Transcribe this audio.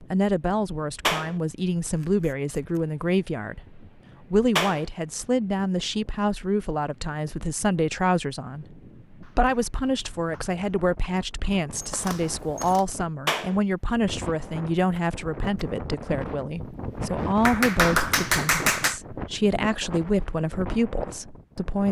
Annetta Bell's worst crime was eating some blueberries that grew in the graveyard. Willie White had slid down the sheep house roof a lot of times with his Sunday trousers on. But I was punished for it because I had to wear patched pants to Sunday school all summer, and when you're punished for a thing, you don't have to repent of it, declared Willie. So all her boasts had come to this. She had actually whipped one of her pupils. The point